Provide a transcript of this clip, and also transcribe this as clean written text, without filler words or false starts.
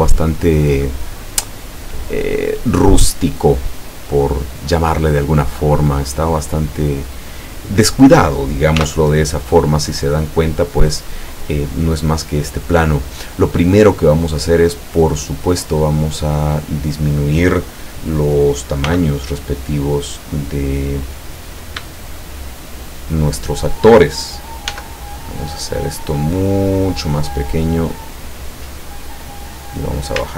bastante rústico, por llamarle de alguna forma. Está bastante descuidado, digámoslo de esa forma. Si se dan cuenta, pues no es más que este plano. Lo primero que vamos a hacer es, por supuesto, vamos a disminuir los tamaños respectivos de nuestros actores. Vamos a hacer esto mucho más pequeño y vamos a bajar